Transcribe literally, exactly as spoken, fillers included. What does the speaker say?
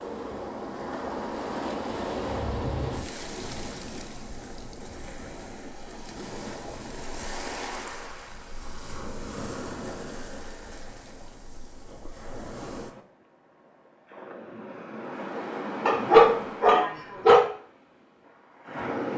(no speech)